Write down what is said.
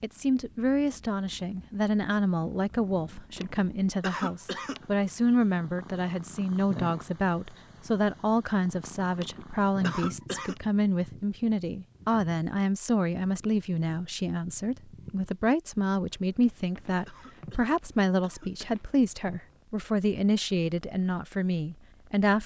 It seemed very astonishing that an animal like a wolf should come into the house, but I soon remembered that I had seen no dogs about, so that all kinds of savage, prowling beasts could come in with impunity. "Ah, then, I am sorry I must leave you now," she answered, with a bright smile which made me think that perhaps my little speech had pleased her, were for the initiated and not for me, and after